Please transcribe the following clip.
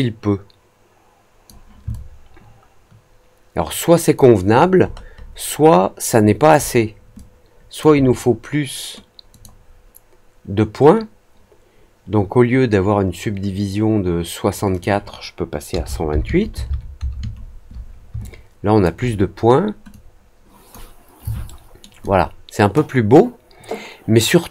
il peut. Alors soit c'est convenable, soit ça n'est pas assez. Soit il nous faut plus de points. Donc au lieu d'avoir une subdivision de 64, je peux passer à 128. Là on a plus de points. Voilà, c'est un peu plus beau. Mais surtout,